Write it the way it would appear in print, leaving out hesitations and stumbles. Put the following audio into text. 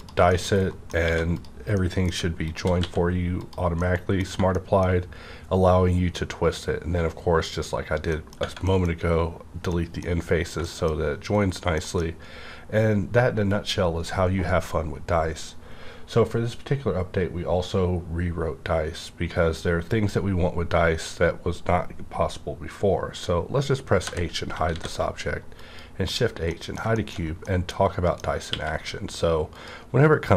dice it, and everything should be joined for you automatically, smart applied, allowing you to twist it. And then of course, just like I did a moment ago, delete the end faces so that it joins nicely. And that in a nutshell is how you have fun with dice. So for this particular update, we also rewrote dice because there are things that we want with dice that was not possible before. So let's just press H and hide this object, and Shift H and hide a cube, and talk about dice in action. So whenever it comes